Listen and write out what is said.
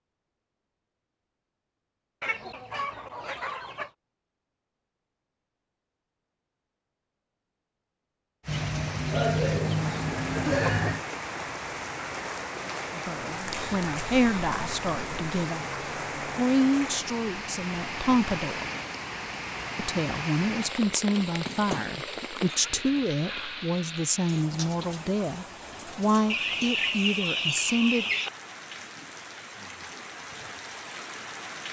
When her hair dye started to give out green streaks in that pompadour, tell when it was consumed by fire, which to it was the same as mortal death, why it either ascended